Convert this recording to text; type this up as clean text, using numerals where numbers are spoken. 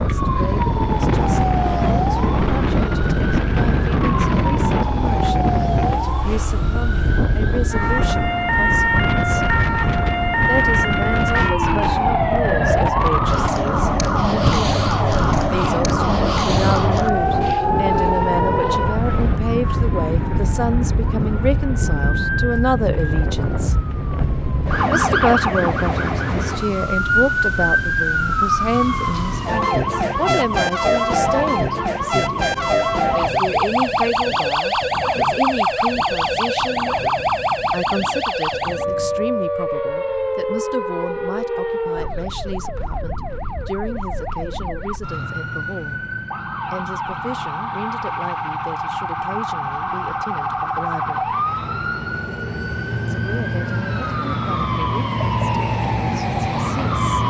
podcast where we discuss knowledge, opportunities, confidence, risk ownership, risk awareness, and resolution of consequence. That is a mindset but not yours, as Beatrice says in the title. These obstacles are now removed, and in a manner which apparently paved the way for the sons becoming reconciled to another allegiance. Mr. Butterwell got into his chair and walked about the room with his hands in his pockets. "What am I to understand?" said he. "Is there any fatal bar? Is any prepossession?" I considered it as extremely probable that Mr. Vaughan might occupy Rashleigh's apartment during his occasional residence at the Hall, and his profession rendered it likely that he should occasionally be a tenant of the library. I was aware that I had heard one of the reference to occupancy cease